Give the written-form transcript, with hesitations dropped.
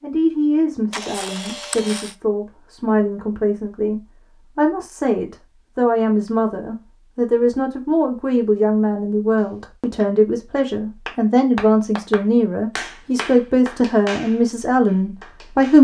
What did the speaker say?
"Indeed he is, Mrs. Allen," said Mrs. Thorpe, smiling complacently. "I must say it, though I am his mother, that there is not a more agreeable young man in the world." She returned it with pleasure, and then advancing still nearer, he spoke both to her and Mrs. Allen, by whom